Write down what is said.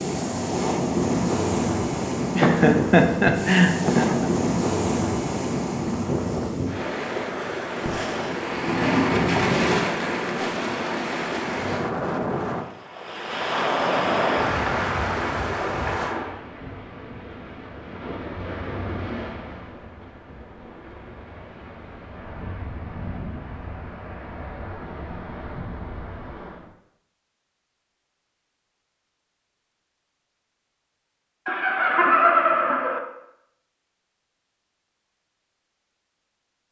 (no speech)